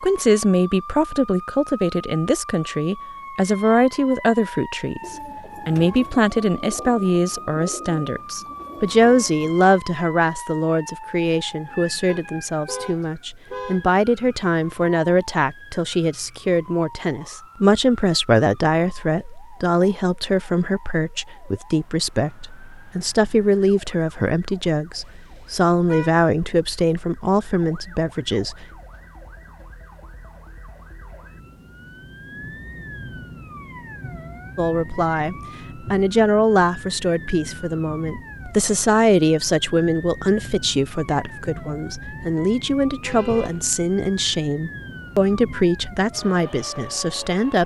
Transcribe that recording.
Quinces may be profitably cultivated in this country as a variety with other fruit trees, and may be planted in espaliers or as standards. But Josie loved to harass the lords of creation who asserted themselves too much, and bided her time for another attack till she had secured more tennis. Much impressed by that dire threat, Dolly helped her from her perch with deep respect, and Stuffy relieved her of her empty jugs, solemnly vowing to abstain from all fermented beverages. Full reply, and a general laugh restored peace for the moment. The society of such women will unfit you for that of good ones, and lead you into trouble and sin and shame. Going to preach, that's my business, so stand up